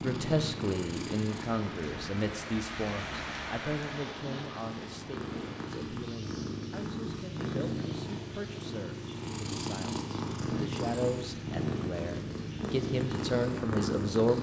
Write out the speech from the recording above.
grotesquely incongruous amidst these forms. I presently came on the statement, dealing houses can be built to suit purchaser. There was silence. In the shadows and the glare, get him to turn from his absorbed